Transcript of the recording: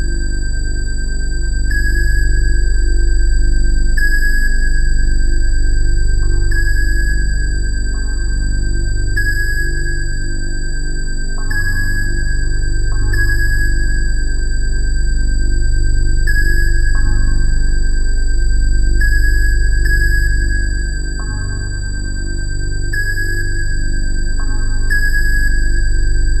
(no speech)